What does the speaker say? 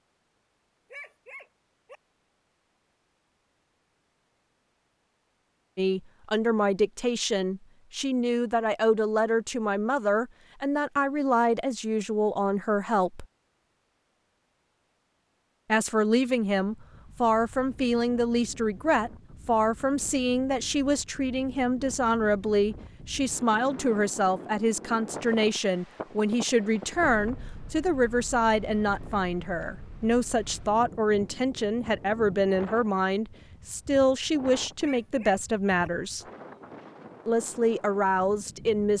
Under my dictation, she knew that I owed a letter to my mother and that I relied as usual on her help. As for leaving him, far from feeling the least regret, far from seeing that she was treating him dishonorably, she smiled to herself at his consternation when he should return to the riverside and not find her. No such thought or intention had ever been in her mind. Still, she wished to make the best of matters. Aroused in Miss